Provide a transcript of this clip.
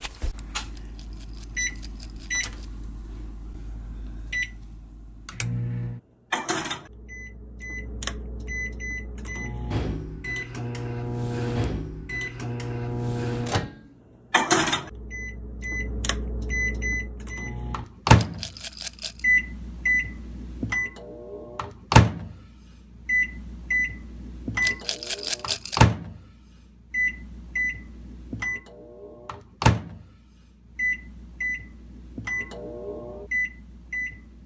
(no speech)